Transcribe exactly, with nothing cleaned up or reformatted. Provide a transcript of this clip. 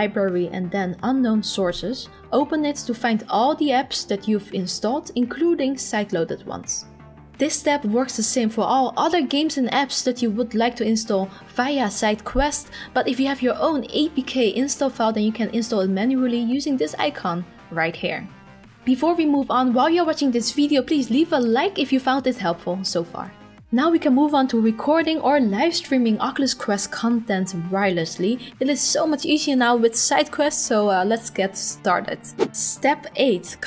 library and then unknown sources, open it to find all the apps that you've installed, including sideloaded ones. This step works the same for all other games and apps that you would like to install via SideQuest, but if you have your own A P K install file, then you can install it manually using this icon right here. Before we move on, while you're watching this video, please leave a like if you found it helpful so far. Now we can move on to recording or live streaming Oculus Quest content wirelessly. It is so much easier now with SideQuest, so uh, let's get started. Step eight.